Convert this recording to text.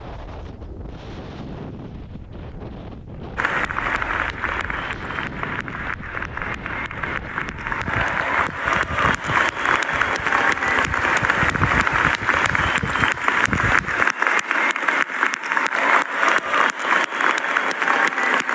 (no speech)